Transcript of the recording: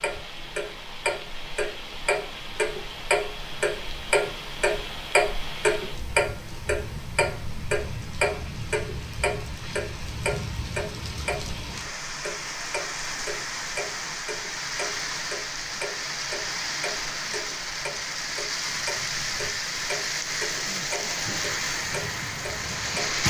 (no speech)